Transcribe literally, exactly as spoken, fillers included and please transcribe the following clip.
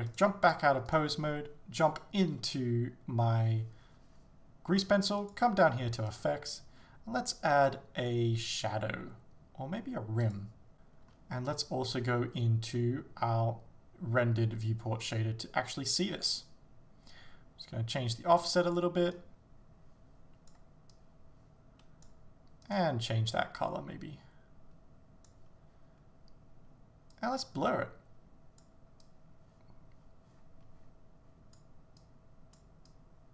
Jump back out of pose mode, jump into my grease pencil, come down here to effects, and let's add a shadow or maybe a rim. And let's also go into our rendered viewport shader to actually see this. I'm just going to change the offset a little bit and change that color maybe. Now let's blur it.